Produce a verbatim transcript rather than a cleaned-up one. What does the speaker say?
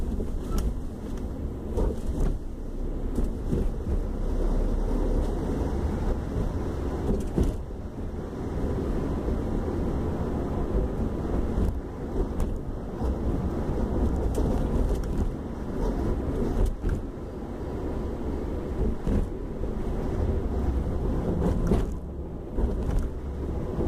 (no speech)